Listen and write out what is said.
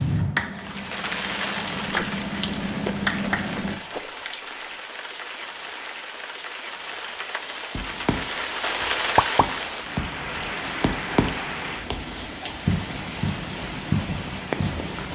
(no speech)